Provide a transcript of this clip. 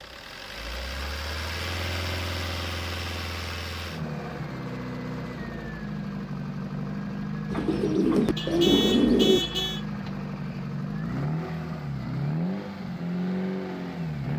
(no speech)